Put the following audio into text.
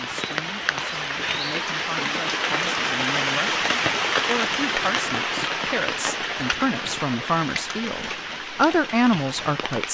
There are a few parsnips, carrots, and turnips from the farmer's field. Other animals are quite